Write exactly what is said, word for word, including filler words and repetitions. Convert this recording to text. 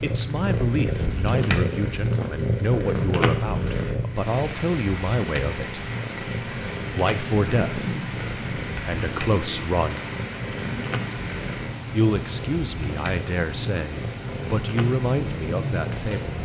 It's my belief neither of you gentlemen know what you are about, but I'll tell you my way of it. Life or death, and a close run. You'll excuse me, I dare say, but you remind me of that fable.